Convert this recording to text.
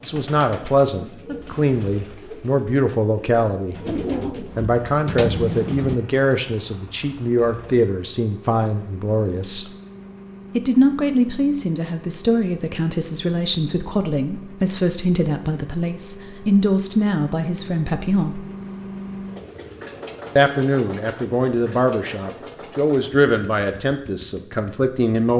This was not a pleasant, cleanly, nor beautiful locality, and by contrast with it, even the garishness of the cheap New York theater seemed fine and glorious. It did not greatly please him to have the story of the Countess's relations with Quadling, as first hinted at by the police, endorsed now by his friend Papillon. Afternoon, after going to the barber shop, Joe was driven by a tempest of conflicting emotions.